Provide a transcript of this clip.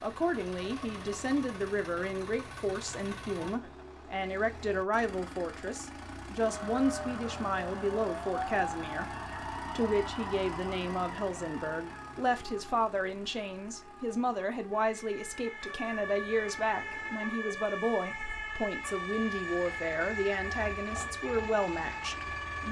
Accordingly, he descended the river in great force and fume, and erected a rival fortress, just 1 Swedish mile below Fort Casimir, to which he gave the name of Helsingborg. Left his father in chains. His mother had wisely escaped to Canada years back, when he was but a boy. Points of windy warfare, the antagonists were well matched.